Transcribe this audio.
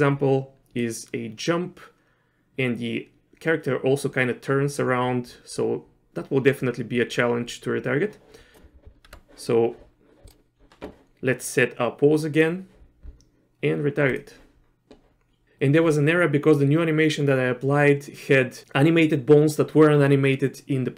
example is a jump, and the character also kind of turns around, so that will definitely be a challenge to retarget. So let's set our pose again and retarget. And there was an error because the new animation that I applied had animated bones that weren't animated in the